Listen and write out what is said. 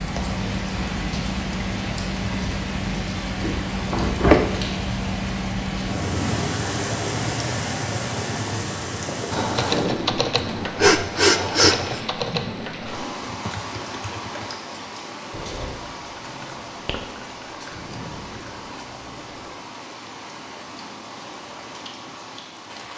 (no speech)